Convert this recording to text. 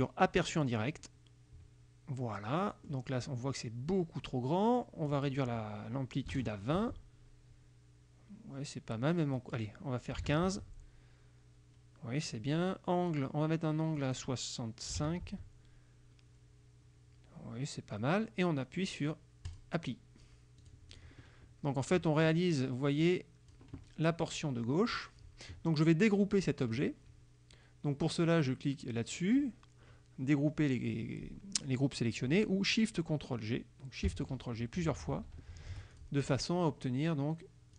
aperçu en direct. Voilà, donc là on voit que c'est beaucoup trop grand. On va réduire l'amplitude à 20. Ouais, c'est pas mal, même allez, on va faire 15. Oui, c'est bien. Angle, on va mettre un angle à 65. Oui, c'est pas mal. Et on appuie sur Appli. Donc en fait, on réalise, vous voyez, la portion de gauche. Donc je vais dégrouper cet objet. Donc pour cela, je clique là-dessus, dégrouper les groupes sélectionnés, ou Shift-CTRL-G. Donc Shift-CTRL-G plusieurs fois, de façon à obtenir donc